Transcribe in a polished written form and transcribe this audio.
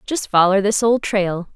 Just follow this old trail.